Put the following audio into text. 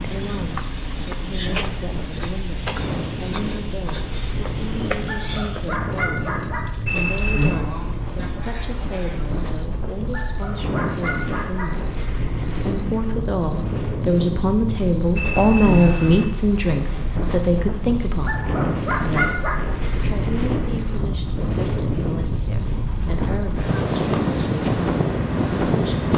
Ayan, let's go. Remember, timer go. Receiving little sensor go. And then you're done. It's such a saving, though all the spice required to clean it. And forthwithal, there was upon the table all manner of meats and drinks that they could think upon. Now, the tribunal of the Inquisition existed in Valencia, and Aragon was required to attend the execution.